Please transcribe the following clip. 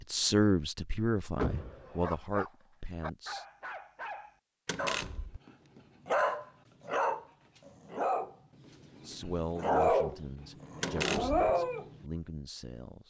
It serves to purify, while the heart pants. Swelled Washingtons, Jeffersons, Lincoln sails.